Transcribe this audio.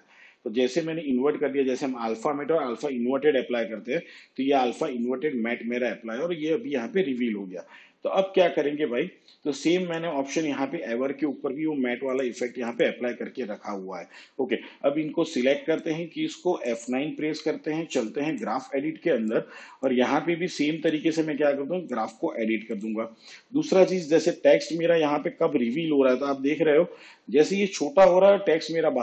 तो जैसे मैंने इन्वर्ट कर दिया, जैसे हम अल्फा मेट और अल्फा इन्वर्टेड अप्लाई करते हैं, तो ये अल्फा इन्वर्टेड मैट मेरा अप्लाई और ये अभी यहाँ पे रिवील हो गया। तो अब क्या करेंगे भाई, तो सेम मैंने ऑप्शन यहाँ पे एवर के ऊपर भी वो मैट वाला इफेक्ट यहाँ पे अप्लाई करके रखा हुआ है। ओके, अब इनको सिलेक्ट करते हैं कि इसको F9 प्रेस करते हैं, चलते हैं ग्राफ एडिट के अंदर और यहाँ पे भी सेम तरीके से मैं क्या करता हूँ, ग्राफ को एडिट कर दूंगा। दूसरा चीज, जैसे टेक्स्ट मेरा यहाँ पे कब रिवील हो रहा है, तो आप देख रहे हो जैसे ये छोटा हो रहा है टेक्स्ट मेरा